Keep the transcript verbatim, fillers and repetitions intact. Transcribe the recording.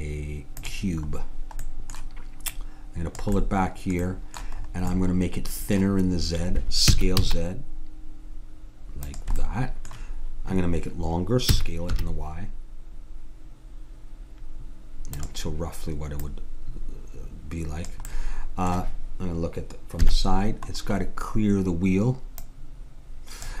a cube. I'm going to pull it back here, and I'm going to make it thinner in the Z, scale Z, like that. I'm going to make it longer, scale it in the Y, you know, to roughly what it would be like. Uh, I'm going to look at the, from the side. It's got to clear the wheel.